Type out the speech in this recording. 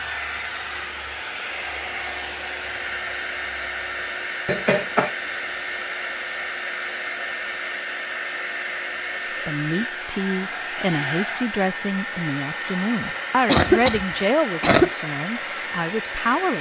The meat tea and a hasty dressing in the afternoon. As far as threading jail was concerned, I was powerless.